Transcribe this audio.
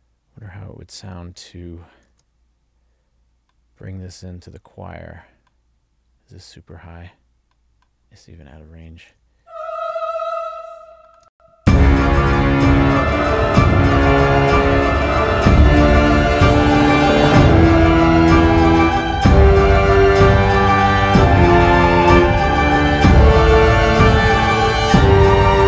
Wonder how it would sound to bring this into the choir. Is this super high? It's even out of range.